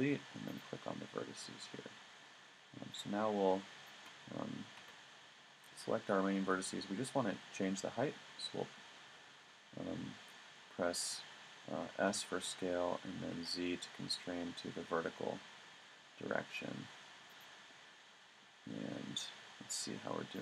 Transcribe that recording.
and then click on the vertices here. So now we'll select our remaining vertices. We just want to change the height, so we'll press S for scale and then Z to constrain to the vertical direction. And let's see how we're doing.